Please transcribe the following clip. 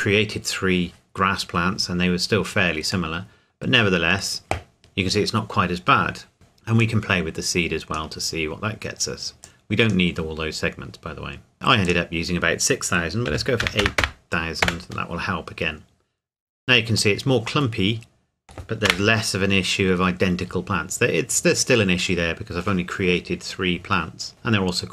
created 3 grass plants and they were still fairly similar, but nevertheless you can see it's not quite as bad. And we can play with the seed as well to see what that gets us. We don't need all those segments, by the way. I ended up using about 6,000, but let's go for 8,000 and that will help again. Now you can see it's more clumpy, but there's less of an issue of identical plants. There's still an issue there because I've only created 3 plants and they're also